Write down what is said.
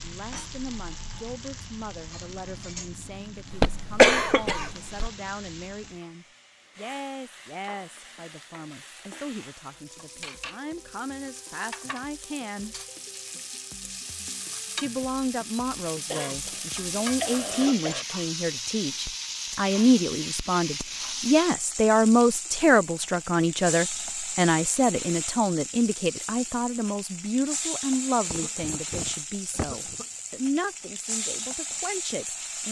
Less than a month, Gilbert's mother had a letter from him saying that he was coming home to settle down and marry Anne. "Yes, yes," cried the farmer, as though he were talking to the pigs. "I'm coming as fast as I can." She belonged up Montrose way, and she was only 18 when she came here to teach. I immediately responded, "Yes, they are most terrible struck on each other," and I said it in a tone that indicated I thought it a most beautiful and lovely thing that they should be so. But nothing seemed able to quench it.